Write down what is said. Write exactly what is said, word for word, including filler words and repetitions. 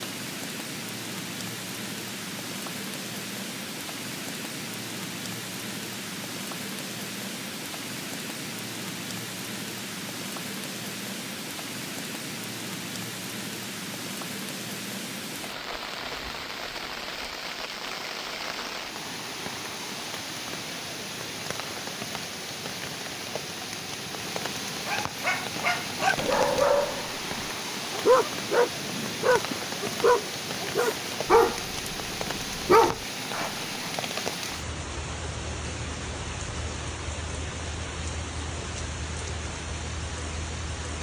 (no speech)